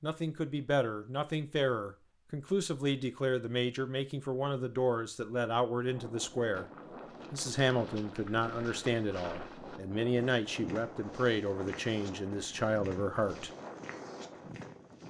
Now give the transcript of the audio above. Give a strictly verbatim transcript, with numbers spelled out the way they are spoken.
Nothing could be better, nothing fairer, conclusively declared the Major, making for one of the doors that led outward into the square. Missus Hamilton could not understand it all, and many a night she wept and prayed over the change in this child of her heart.